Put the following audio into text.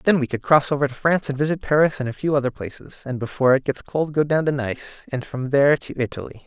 Then we could cross over to France and visit Paris and a few other places, and before it gets cold, go down to Nice, and from there to Italy.